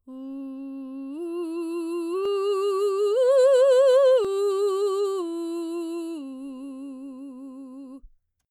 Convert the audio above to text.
(no speech)